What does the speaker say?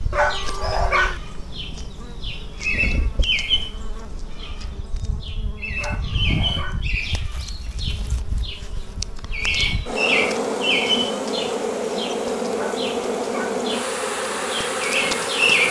(no speech)